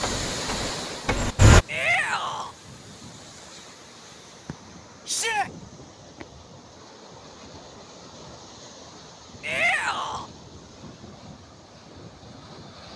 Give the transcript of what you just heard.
Shit!